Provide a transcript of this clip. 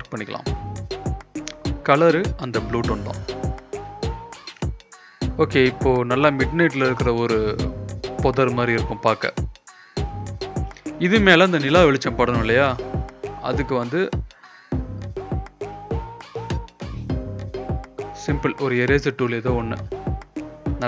பண்ணிக்கலாம். கலரு அந்த blue tone தான். ஓகே, இப்போது நல்லா மிட் நைட்டில் இருக்கிற ஒரு புதர் மாதிரி இருக்கும் பார்க்க. இது மேலே இந்த நிலா வெளிச்சம் படணும் இல்லையா, அதுக்கு வந்து சிம்பிள் ஒரு எரேசர் டூல் ஏதோ ஒன்று